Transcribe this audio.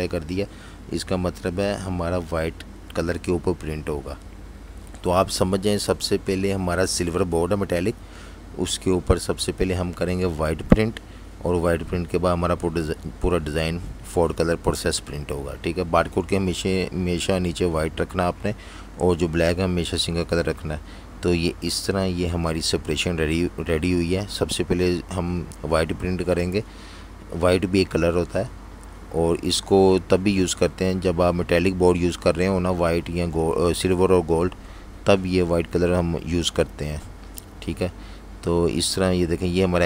कर दिया, इसका मतलब है हमारा वाइट कलर के ऊपर प्रिंट होगा। तो आप समझ जाएं, सबसे पहले हमारा सिल्वर बोर्ड है मेटेलिक, उसके ऊपर सबसे पहले हम करेंगे वाइट प्रिंट, और वाइट प्रिंट के बाद हमारा पूरा डिज़ाइन 4 कलर प्रोसेस प्रिंट होगा। ठीक है, बारकोड के हमेशा नीचे वाइट रखना आपने, और जो ब्लैक है हमेशा सिंगल कलर रखना है। तो ये इस तरह ये हमारी सेपरेशन रेडी हुई है। सबसे पहले हम वाइट प्रिंट करेंगे। वाइट भी एक कलर होता है, और इसको तब भी यूज़ करते हैं जब आप मेटेलिक बोर्ड यूज़ कर रहे हो ना, वाइट या सिल्वर और गोल्ड, तब ये वाइट कलर हम यूज़ करते हैं। ठीक है, तो इस तरह ये देखें, ये हमारा